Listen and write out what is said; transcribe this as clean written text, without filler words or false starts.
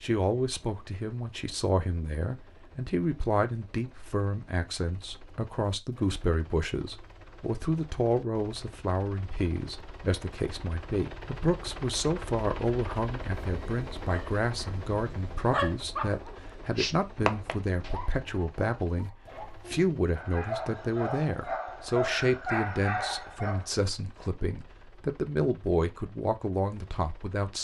She always spoke to him when she saw him there, and he replied in deep, firm accents across the gooseberry bushes, or through the tall rows of flowering peas, as the case might be. The brooks were so far overhung at their brinks by grass and garden produce that, had it not been for their perpetual babbling, few would have noticed that they were there, so shapely and dense from incessant clipping that the mill boy could walk along the top without